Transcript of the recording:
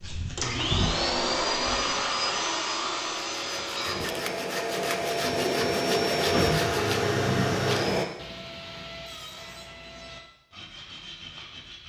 (no speech)